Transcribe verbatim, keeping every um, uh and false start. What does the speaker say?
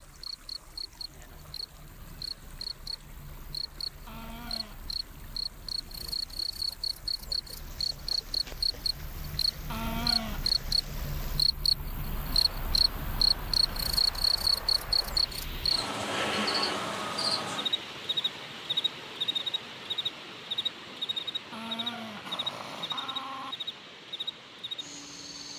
(no speech)